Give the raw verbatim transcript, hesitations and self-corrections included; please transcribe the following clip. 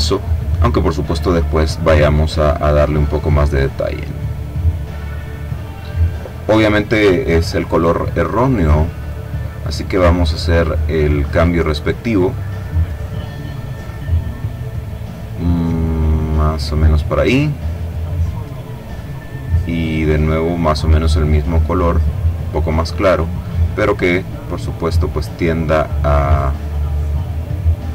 aunque por supuesto después vayamos a, a darle un poco más de detalle. Obviamente es el color erróneo, así que vamos a hacer el cambio respectivo, mm, más o menos por ahí, y de nuevo más o menos el mismo color, un poco más claro, pero que por supuesto pues tienda a